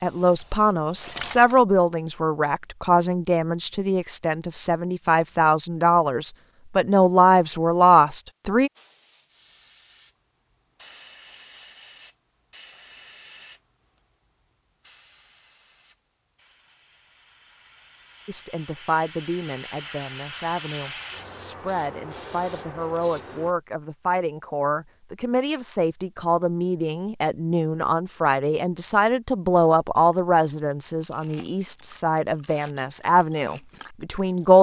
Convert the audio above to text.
At Los Panos, several buildings were wrecked, causing damage to the extent of $75,000, but no lives were lost. 3. And defied the demon at Van Ness Avenue. Spread in spite of the heroic work of the Fighting Corps, the Committee of Safety called a meeting at noon on Friday and decided to blow up all the residences on the east side of Van Ness Avenue. Between Gold